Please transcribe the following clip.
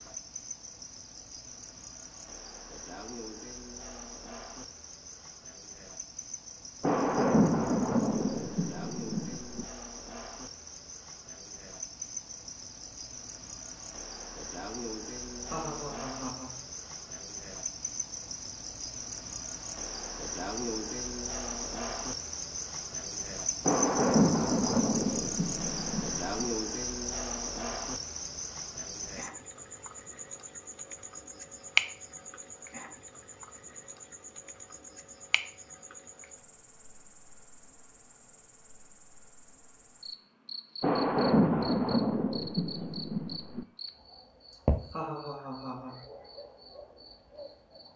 (no speech)